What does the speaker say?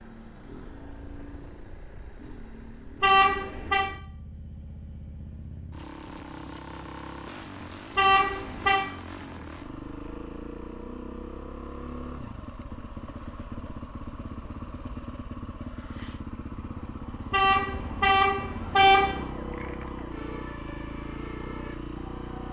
(no speech)